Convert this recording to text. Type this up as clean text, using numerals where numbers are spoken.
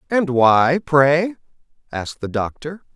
"And why, pray?" asked the doctor.